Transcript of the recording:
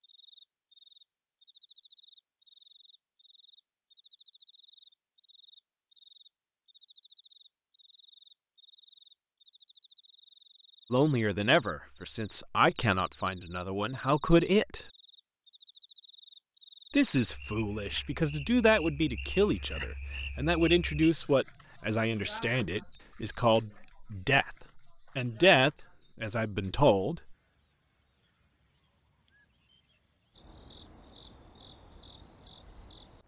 Lonelier than ever, for since I cannot find another one, how could it? This is foolish, because to do that would be to kill each other, and that would introduce what, as I understand it, is called death. And death, as I've been told,